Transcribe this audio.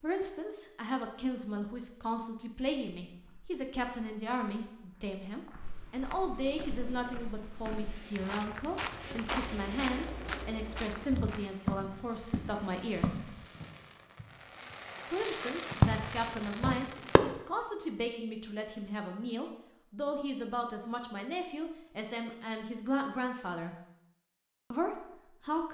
For instance, I have a kinsman who is constantly plaguing me. He's a captain in the army, damn him, and all day he does nothing but call me dear uncle, and kiss my hand, and express sympathy until I'm forced to stop my ears. For instance, that captain of mine is constantly begging me to let him have a meal, though he is about as much my nephew as I am his grandfather. However, how